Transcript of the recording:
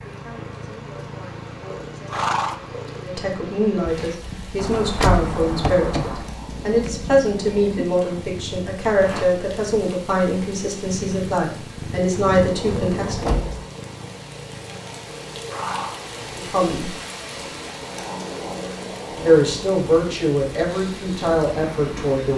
Tackled Moonlight is most powerful and spirited, and it is pleasant to meet in modern fiction a character that has all the fine inconsistencies of life and is neither too fantastic. There is still virtue in every futile effort toward the